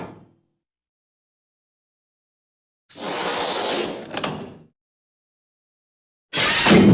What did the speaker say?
(no speech)